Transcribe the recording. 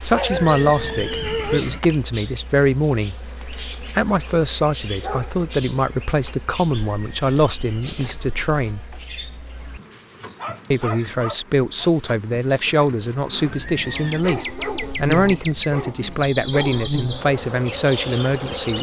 Such is my last stick, for it was given to me this very morning. At my first sight of it, I thought that it might replace the common one which I lost in an Easter train. People who throw spilt salt over their left shoulders are not superstitious in the least, and are only concerned to display that readiness in the face of any social emergency